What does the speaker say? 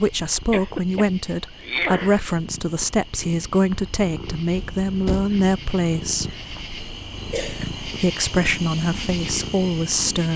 which I spoke when you entered, had reference to the steps he is going to take to make them learn their place." The expression on her face always stern.